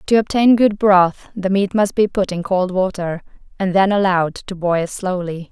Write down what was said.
To obtain good broth, the meat must be put in cold water and then allowed to boil slowly.